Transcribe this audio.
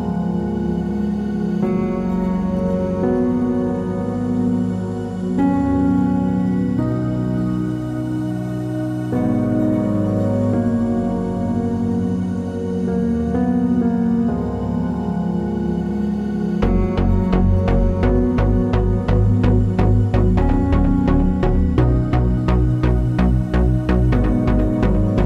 (no speech)